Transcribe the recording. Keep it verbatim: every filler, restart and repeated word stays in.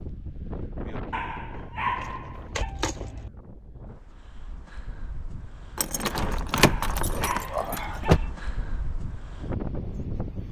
(no speech)